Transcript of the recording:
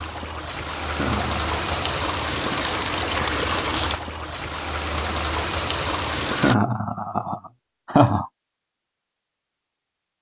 (no speech)